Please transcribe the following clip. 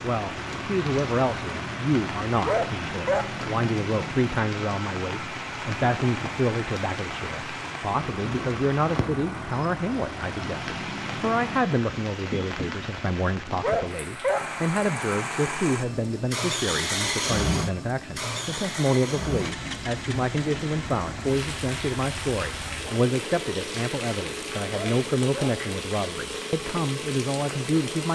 Well, to whoever else is, you are not, he said, winding a rope 3 times around my waist and fastening securely to the back of the chair. Possibly because we are not a city, town, or hamlet, I suggested. For I had been looking over the daily paper since my morning's talk with the lady, and had observed just who had been the beneficiaries of Mr. Carnegie's benefaction. The testimony of the police, as to my condition when found, fully substantiated my story, and was accepted as ample evidence that I had no criminal connection with the robbery. It comes, it is all I can do to keep my